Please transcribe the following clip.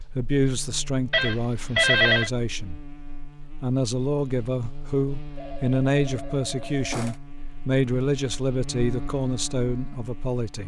abuse the strength derived from civilization, and as a lawgiver who, in an age of persecution, made religious liberty the cornerstone of a polity.